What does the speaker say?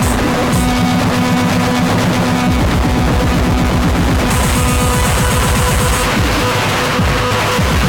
(no speech)